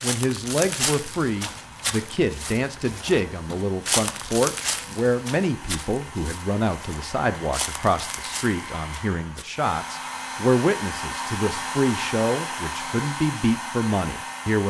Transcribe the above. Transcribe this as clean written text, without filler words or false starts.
When his legs were free, the kid danced a jig on the little front porch, where many people who had run out to the sidewalk across the street on hearing the shots were witnesses to this free show which couldn't be beat for money. Here was